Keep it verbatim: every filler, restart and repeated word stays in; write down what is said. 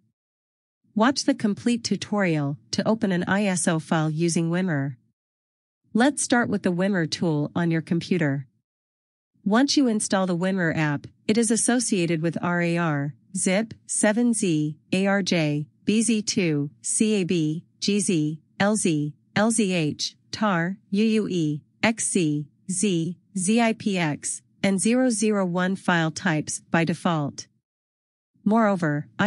Watch the complete tutorial to open an I S O file using Wimmer. Let's start with the Wimmer tool on your computer. Once you install the Wimmer app, it is associated with R A R, zip, seven Z, A R J, B Z two, C A B, G Z, L Z, L Z H, tar, U U E, X C, Z, Z I P X, and zero zero one file types by default. Moreover,